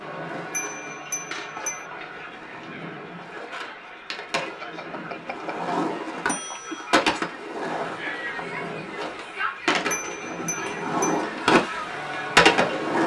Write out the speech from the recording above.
(no speech)